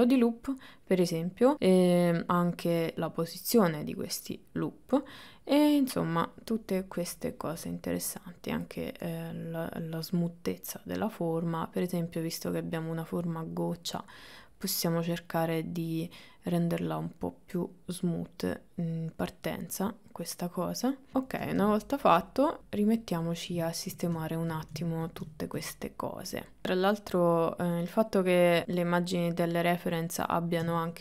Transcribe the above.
di loop, per esempio, e anche la posizione di questi loop e insomma tutte queste cose interessanti, anche la smuttezza della forma. Per esempio, visto che abbiamo una forma a goccia, possiamo cercare di renderla un po' più smooth in partenza, questa cosa. Ok, una volta fatto, rimettiamoci a sistemare un attimo tutte queste cose. Tra l'altro il fatto che le immagini delle reference abbiano anche